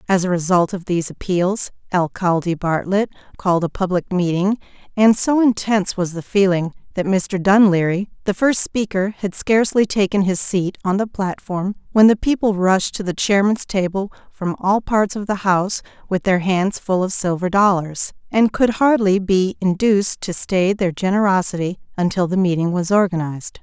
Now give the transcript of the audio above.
As a result of these appeals, Alcalde Bartlett called a public meeting, and so intense was the feeling that Mr. Dunleary, the first speaker, had scarcely taken his seat on the platform when the people rushed to the chairman's table from all parts of the house with their hands full of silver dollars, and could hardly be induced to stay their generosity until the meeting was organized.